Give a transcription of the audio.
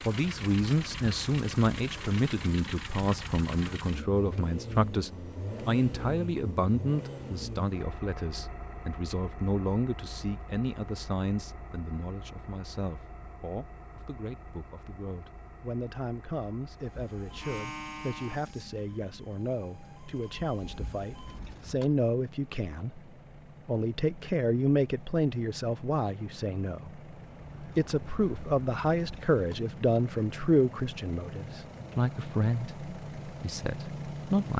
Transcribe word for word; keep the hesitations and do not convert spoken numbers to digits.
For these reasons, as soon as my age permitted me to pass from under the control of my instructors, I entirely abandoned the study of letters, and resolved no longer to seek any other science than the knowledge of myself, or of the great book of the world. When the time comes, if ever it should, that you have to say yes or no to a challenge to fight, say no if you can. Only take care you make it plain to yourself why you say no. It's a proof of the highest courage if done from true Christian motives. Like a friend, he said, not like